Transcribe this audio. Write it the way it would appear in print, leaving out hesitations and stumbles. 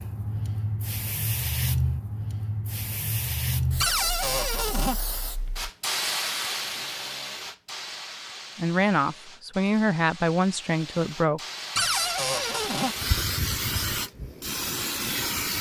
and ran off, swinging her hat by one string till it broke.